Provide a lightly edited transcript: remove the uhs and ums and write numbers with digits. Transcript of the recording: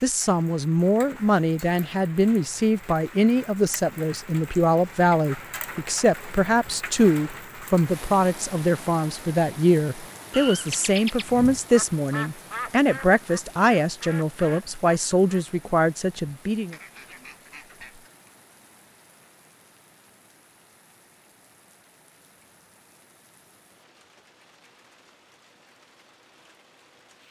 This sum was more money than had been received by any of the settlers in the Puyallup Valley, except perhaps 2 from the products of their farms for that year. There was the same performance this morning, and at breakfast I asked General Phillips why soldiers required such a beating.